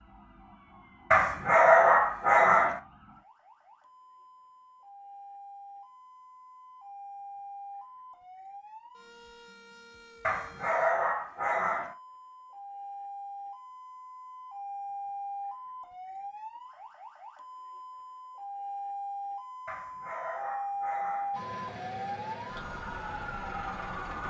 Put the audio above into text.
(no speech)